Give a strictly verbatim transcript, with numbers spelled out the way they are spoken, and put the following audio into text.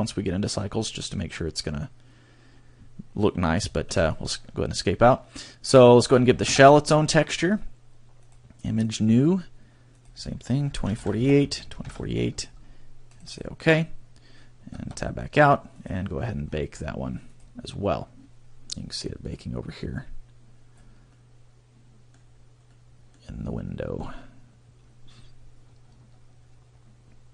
once we get into cycles, just to make sure it's going to look nice, but uh, we'll go ahead and escape out. So let's go ahead and give the shell its own texture. Image new, same thing, twenty forty-eight, twenty forty-eight, say OK, and tab back out, and go ahead and bake that one as well. You can see it baking over here in the window.